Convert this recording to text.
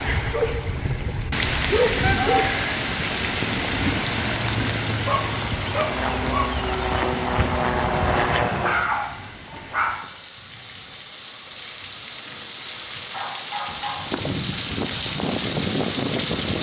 (no speech)